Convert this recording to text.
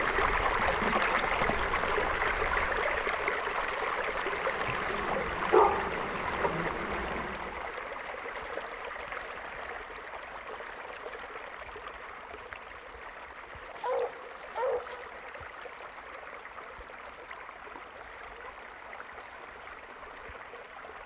(no speech)